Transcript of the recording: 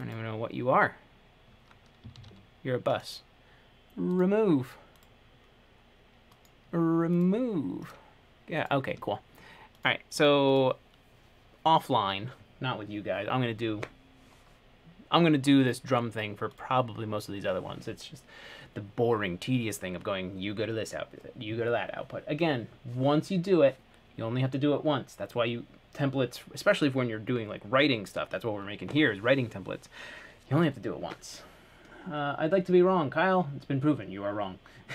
I don't even know what you are. You're a bus. Remove. Remove. Yeah, okay, cool. Alright, so offline, not with you guys, I'm gonna do this drum thing for probably most of these other ones. It's just the boring, tedious thing of going, you go to this output, you go to that output. Again, once you do it, you only have to do it once. That's why you templates, especially when you're doing like writing stuff, that's what we're making here is writing templates. You only have to do it once. I'd like to be wrong. Kyle, it's been proven you are wrong.